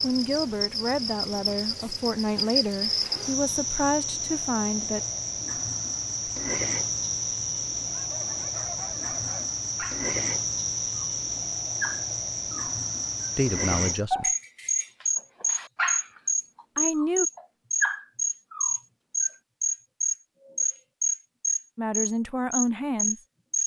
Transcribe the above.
When Gilbert read that letter a fortnight later, he was surprised to find that date of maladjustment. I knew matters into our own hands.